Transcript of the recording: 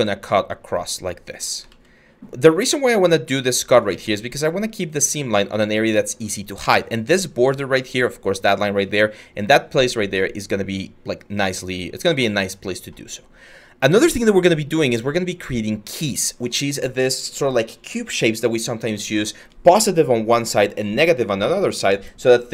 gonna cut across like this. The reason why I want to do this cut right here is because I want to keep the seam line on an area that's easy to hide. And this border right here, of course, that line right there, and that place right there is going to be like nicely, it's going to be a nice place to do so. Another thing that we're going to be doing is we're going to be creating keys, which is this sort of like cube shapes that we sometimes use, positive on one side and negative on another side, so that